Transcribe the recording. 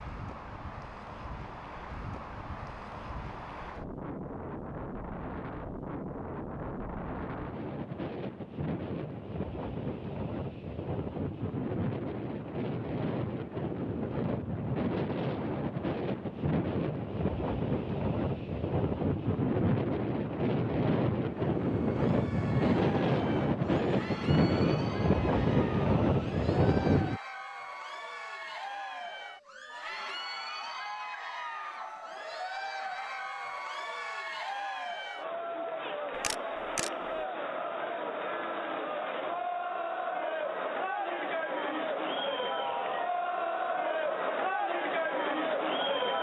(no speech)